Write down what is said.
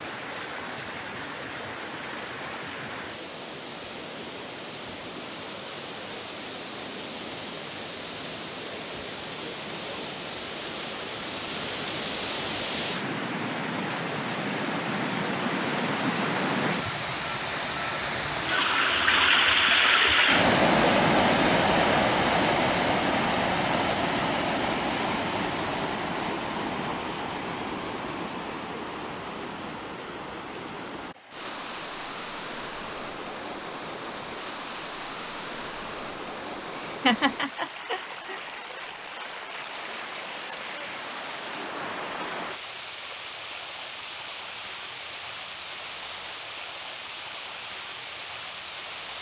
(no speech)